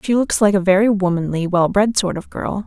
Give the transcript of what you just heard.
She looks like a very womanly, well-bred sort of girl.